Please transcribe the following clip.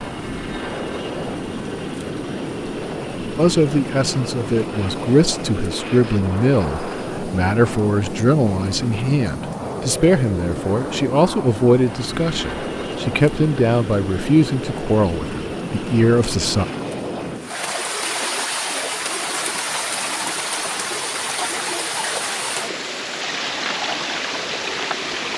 Much of the essence of it was grist to his scribbling mill, matter for his journalizing hand. To spare him, therefore, she also avoided discussion. She kept him down by refusing to quarrel with him, the ear of society.